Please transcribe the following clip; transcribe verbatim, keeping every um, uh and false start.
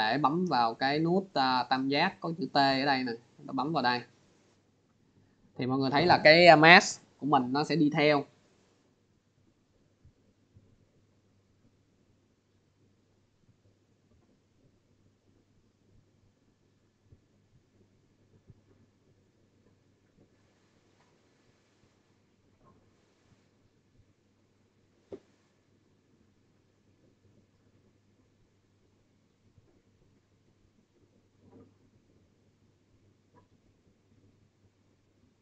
để bấm vào cái nút uh, tam giác có chữ T ở đây nè, nó bấm vào đây thì mọi người thấy là cái mask của mình nó sẽ đi theo.